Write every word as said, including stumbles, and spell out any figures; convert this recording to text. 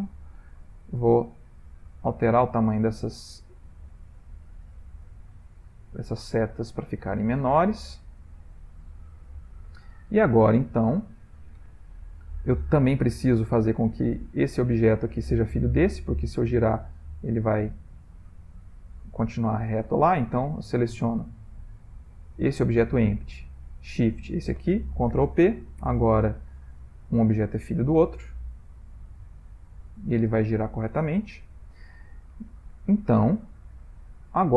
Vou alterar o tamanho dessas, dessas setas para ficarem menores. E agora, então, eu também preciso fazer com que esse objeto aqui seja filho desse, porque se eu girar, ele vai continuar reto lá. Então, eu seleciono esse objeto empty, shift, esse aqui, control P. Agora, um objeto é filho do outro. E ele vai girar corretamente. Então, agora